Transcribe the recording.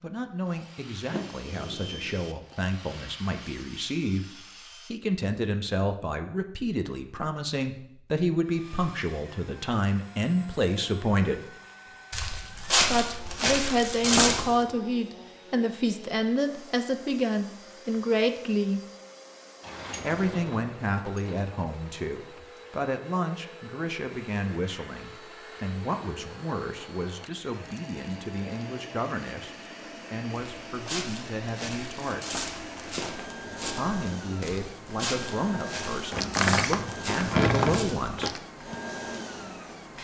But not knowing exactly how such a show of thankfulness might be received, he contented himself by repeatedly promising that he would be punctual to the time and place appointed. But this had they no call to heed, and the feast ended as it began, in great glee. Everything went happily at home too, but at lunch Grisha began whistling, and what was worse was disobedient to the English governess, and was forbidden to have any tarts. Anya behaved like a grown-up person and looked after the little ones.